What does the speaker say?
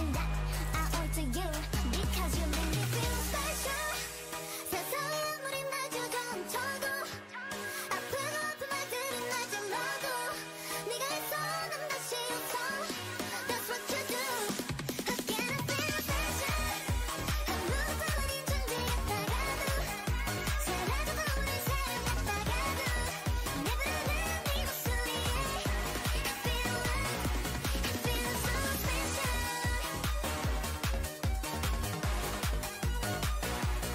I owe to you because you make me feel special. 세상 우리 마주 던져도 아픈 아픈 말들은 나지 마도 네가 있어 난 다시 웃어. That's what you do. Again I feel special. 아무것도 아닌 준비했다가도 사라져도 우리 새로웠다가도 내 부르는 네 목소리에 I feel so special.